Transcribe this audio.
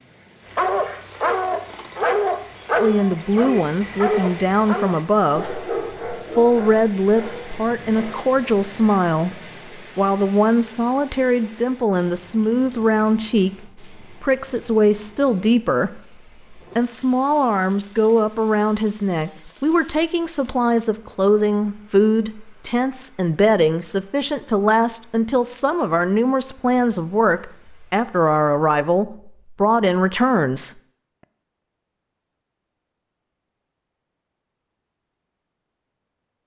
And the blue ones looking down from above, full red lips part in a cordial smile, while the one solitary dimple in the smooth round cheek pricks its way still deeper, and small arms go up around his neck. We were taking supplies of clothing, food, tents, and bedding sufficient to last until some of our numerous plans of work, after our arrival, brought in returns.